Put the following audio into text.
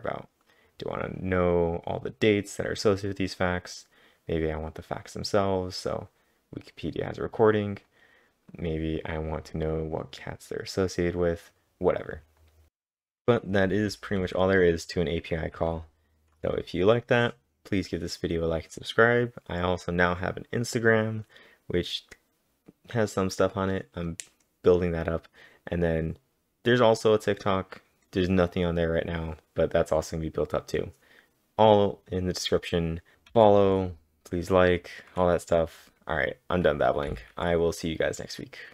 about. Do I want to know all the dates that are associated with these facts? Maybe I want the facts themselves, so Wikipedia has a recording. Maybe I want to know what cats they're associated with, whatever. But that is pretty much all there is to an API call. So if you like that, please give this video a like and subscribe. I also now have an Instagram, which has some stuff on it. I'm building that up. And then there's also a TikTok. There's nothing on there right now, but that's also going to be built up too. All in the description. Follow, please like, all that stuff. All right, I'm done babbling. I will see you guys next week.